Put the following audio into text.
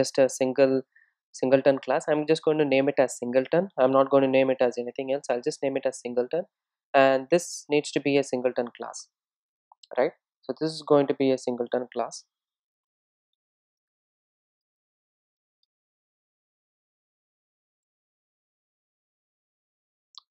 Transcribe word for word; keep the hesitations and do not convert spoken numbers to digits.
just a single singleton class. I'm just going to name it as singleton. I'm not going to name it as anything else. I'll just name it as singleton, and this needs to be a singleton class, right? So this is going to be a singleton class.